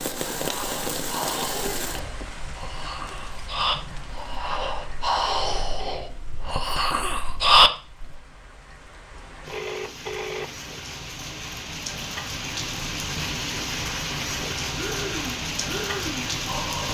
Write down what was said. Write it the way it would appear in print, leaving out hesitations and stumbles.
(no speech)